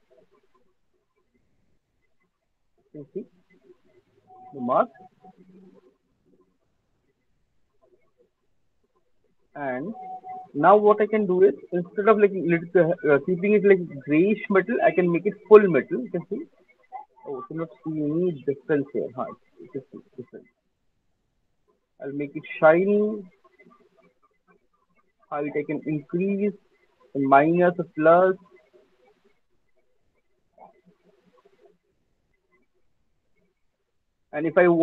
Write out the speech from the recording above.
You see the mark, and now what I can do is, instead of like keeping it like grayish metal, I can make it full metal. You can see. Oh, you cannot see any difference here. It is different. I'll make it shiny. Height I can increase, and minus a plus. And if I